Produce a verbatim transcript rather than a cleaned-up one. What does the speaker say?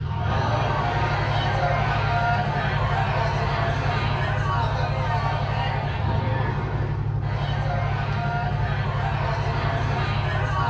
(no speech)